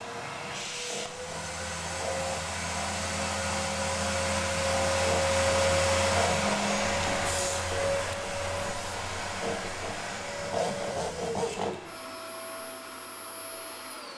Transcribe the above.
(no speech)